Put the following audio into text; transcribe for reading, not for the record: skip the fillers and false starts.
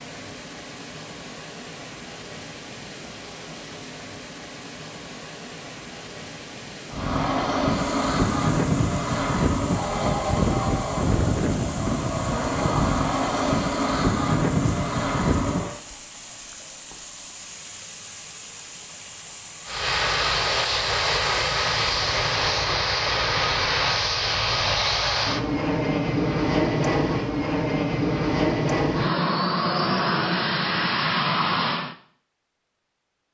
(no speech)